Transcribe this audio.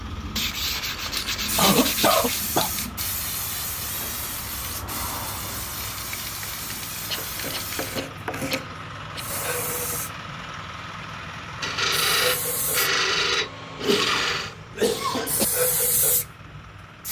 (no speech)